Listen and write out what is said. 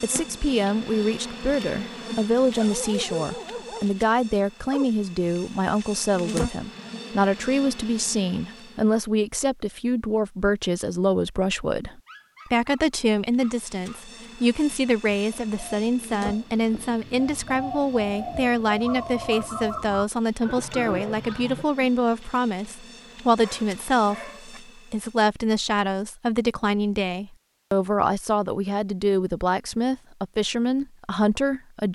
At 6 p.m., we reached Burdur, a village on the seashore, and the guide there claiming his due, my uncle settled with him. Not a tree was to be seen, unless we accept a few dwarf birches as low as brushwood. Back at the tomb in the distance, you can see the rays of the setting sun, and in some indescribable way, they are lighting up the faces of those on the temple stairway like a beautiful rainbow of promise, while the tomb itself is left in the shadows of the declining day. Over, I saw that we had to do with a blacksmith, a fisherman, a hunter, a